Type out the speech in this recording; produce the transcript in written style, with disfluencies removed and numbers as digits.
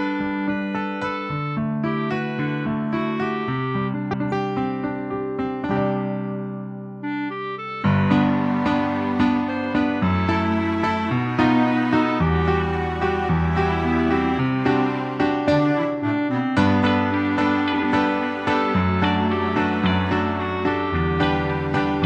(no speech)